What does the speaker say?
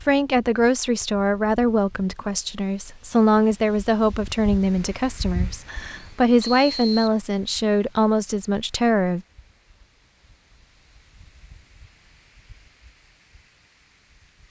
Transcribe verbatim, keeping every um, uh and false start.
Frank at the grocery store rather welcomed questioners, so long as there was the hope of turning them into customers, but his wife and Millicent showed almost as much terror of